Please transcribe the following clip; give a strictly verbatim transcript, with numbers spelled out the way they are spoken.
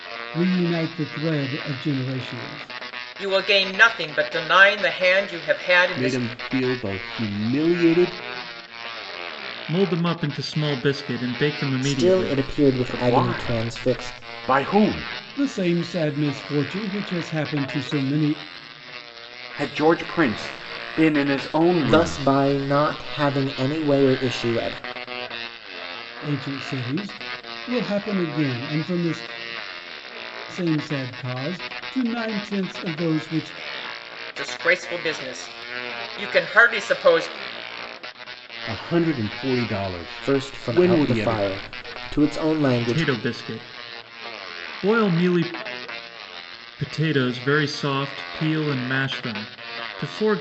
Reunite the thread of generations. You will gain nothing but denying the hand you have had in Made this... Made him feel both humiliated... Mold them up into small biscuit and bake them immediately. Still it appeared with agony transfixed. By whom? The same sad misfortune which has happened to so many... Had George Prince been in his own room? Thus by not having any way or issue at... Ancient cities will happen again, and from this same sad cause to nine-tenths of those which... Disgraceful business. You can hardly suppose... A hundred and forty dollars. First from when out the fire, ever? To its own language. Potato biscuit. Boil mealy potatoes very soft, peel and mash them. To four